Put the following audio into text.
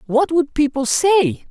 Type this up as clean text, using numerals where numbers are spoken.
What would people say?